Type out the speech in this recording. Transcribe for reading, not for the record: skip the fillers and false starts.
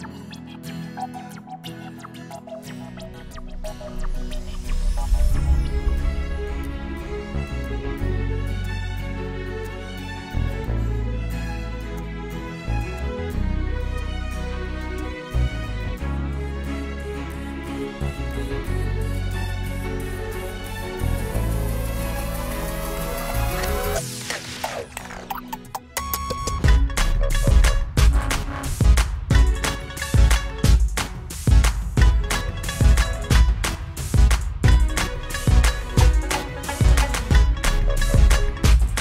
(no speech)